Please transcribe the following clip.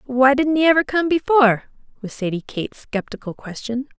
Why didn't he ever come before? Was Sadie Kate's skeptical question.